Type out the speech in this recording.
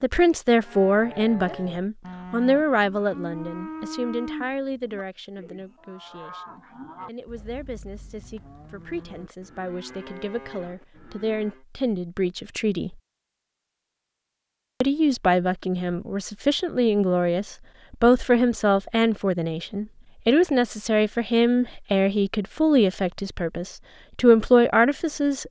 The Prince, therefore, and Buckingham, on their arrival at London, assumed entirely the direction of the negotiation, and it was their business to seek for pretenses by which they could give a colour to their intended breach of treaty. The remedy used by Buckingham were sufficiently inglorious, both for himself and for the nation. It was necessary for him, ere he could fully effect his purpose, to employ artifices